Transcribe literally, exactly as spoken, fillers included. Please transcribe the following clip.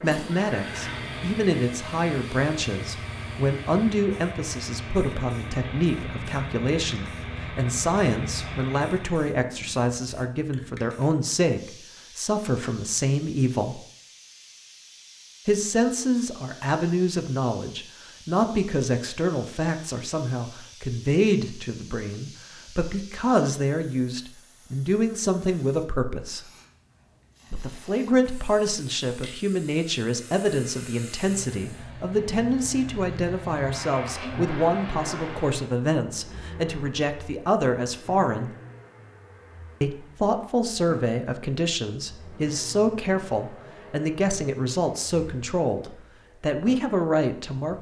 Mathematics, even in its higher branches, when undue emphasis is put upon the technique of calculation, and science, when laboratory exercises are given for their own sake, suffer from the same evil. His senses are avenues of knowledge, not because external facts are somehow conveyed to the brain, but because they are used in doing something with a purpose. But the flagrant partisanship of human nature is evidence of the intensity of the tendency to identify ourselves with one possible course of events and to reject the other as foreign. A thoughtful survey of conditions is so careful, and the guessing it results so controlled, that we have a right to mark